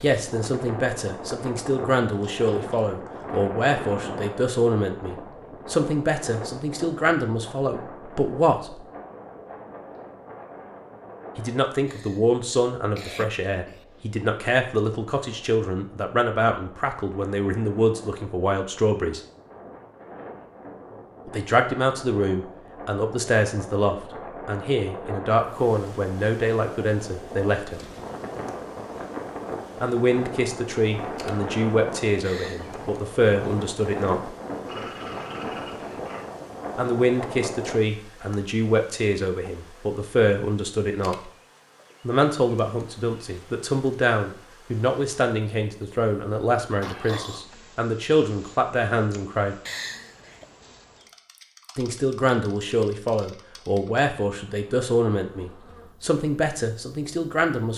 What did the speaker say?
Yes, then something better, something still grander will surely follow, or wherefore should they thus ornament me? Something better, something still grander must follow, but what? He did not think of the warm sun and of the fresh air. He did not care for the little cottage children that ran about and prattled when they were in the woods looking for wild strawberries. They dragged him out of the room and up the stairs into the loft, and here, in a dark corner where no daylight could enter, they left him. And the wind kissed the tree, and the dew wept tears over him, but the fir understood it not. And the wind kissed the tree, and the dew wept tears over him, but the fir understood it not. The man told about Humpty Dumpty, that tumbled down, who notwithstanding came to the throne, and at last married the princess. And the children clapped their hands and cried, "Something still grander will surely follow, or wherefore should they thus ornament me? Something better, something still grander must